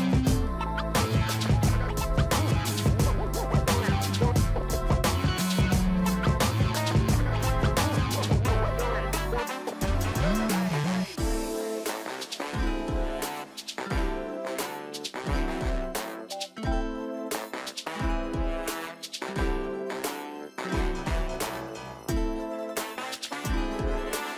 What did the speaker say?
(no speech)